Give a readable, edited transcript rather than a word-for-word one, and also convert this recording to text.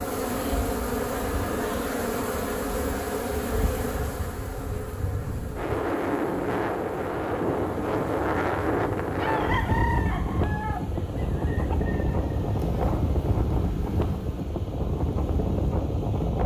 (no speech)